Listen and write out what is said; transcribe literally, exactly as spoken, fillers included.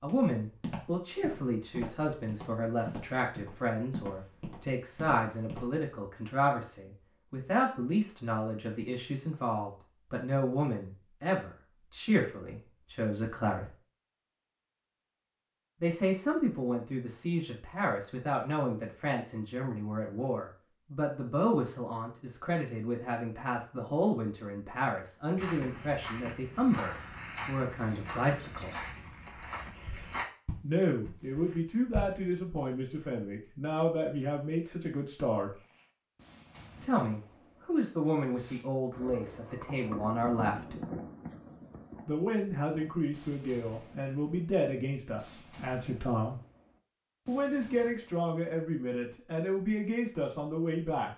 A woman will cheerfully choose husbands for her less attractive friends, or take sides in a political controversy, without the least knowledge of the issues involved, but no woman ever cheerfully chose a claret. They say some people went through the siege of Paris without knowing that France and Germany were at war, but the bow whistle aunt is credited with having passed the whole winter in Paris under the impression that the Humboldt were a kind of bicycle. No, it would be too bad to disappoint Mister Fenwick, now that we have made such a good start. Tell me, who is the woman with the old lace at the table on our left? The wind has increased to a gale, and will be dead against us, answered Tom. The wind is getting stronger every minute, and it will be against us on the way back.